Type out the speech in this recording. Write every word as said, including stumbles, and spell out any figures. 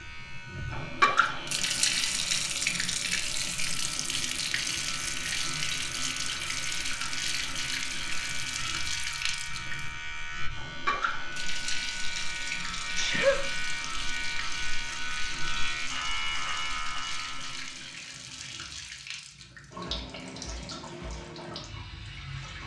(no speech)